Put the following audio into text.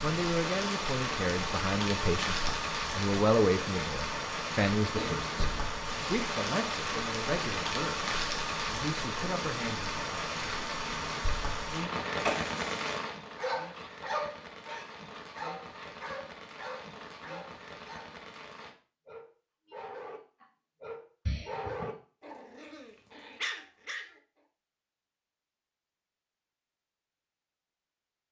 When they were again in the pony carriage behind the impatient couple, and were well away from the door, Fanny was the first to say, "Greek Valencia was an irregular bird." Lucy put up her hands and